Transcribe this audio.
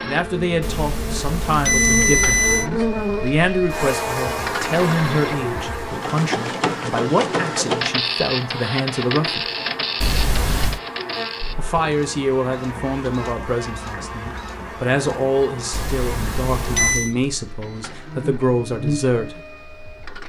and after they had talked for some time of indifferent things, Leander requested her to tell him her age, her country, and by what accident she fell into the hands of the ruffian. The fires here will have informed them of our presence last night, but as all is still and dark now, they may suppose that the groves are deserted.